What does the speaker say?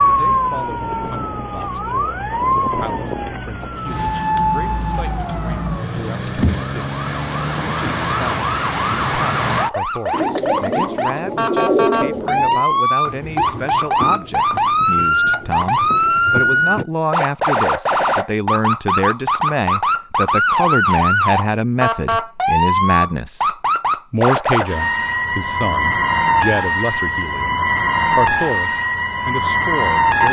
The day following Count Uvog's call to the palace of the Prince of Helage, great excitement reigned throughout the King's city. Legions of cavalry were encamped on Carthoris. "I guess Rad was just capering about without any special object," mused Tom. But it was not long after this that they learned to their dismay that the colored man had a method in his madness. Mors Kajak, his son, Jed of Lesser Helium, Carthoris, and a score of